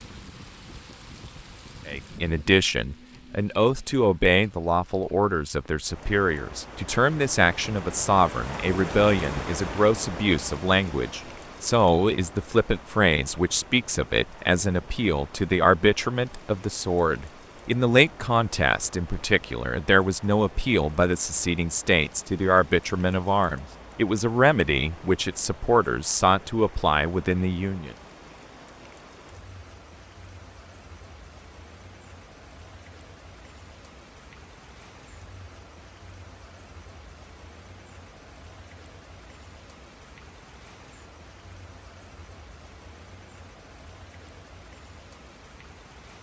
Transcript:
In addition, an oath to obey the lawful orders of their superiors. To term this action of a sovereign a rebellion is a gross abuse of language. So is the flippant phrase which speaks of it as an appeal to the arbitrament of the sword. In the late contest, in particular, there was no appeal by the seceding states to the arbitrament of arms. It was a remedy which its supporters sought to apply within the Union.